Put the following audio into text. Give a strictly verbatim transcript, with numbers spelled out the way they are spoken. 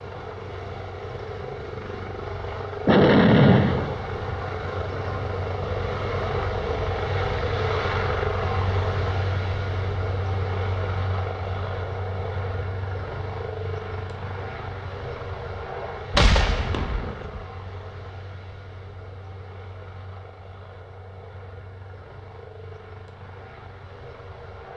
(no speech)